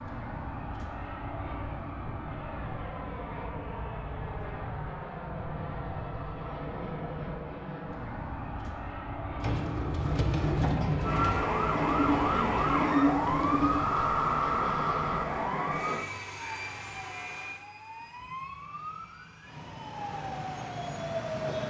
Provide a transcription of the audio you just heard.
(no speech)